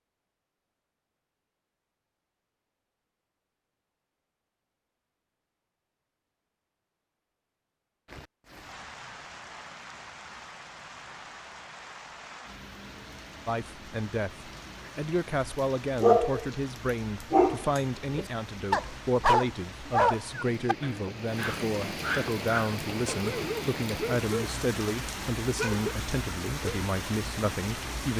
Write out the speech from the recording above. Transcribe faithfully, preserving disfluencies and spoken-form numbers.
Life and death. Edgar Caswell again tortured his brain to find any antidote or palliative of this greater evil than before. Settled down to listen, looking at Adam steadily and listening attentively that he might miss nothing, even